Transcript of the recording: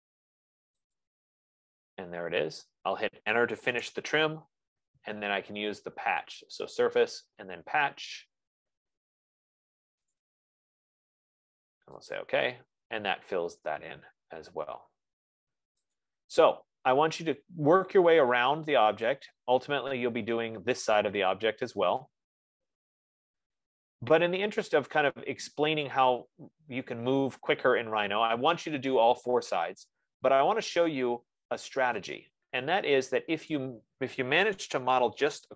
And there it is. I'll hit enter to finish the trim, and then I can use the patch. So surface and then patch. And we'll say okay, and that fills that in as well. So I want you to work your way around the object. Ultimately, you'll be doing this side of the object as well. But in the interest of kind of explaining how you can move quicker in Rhino, I want you to do all 4 sides, but I want to show you a strategy. And that is that if you manage to model just a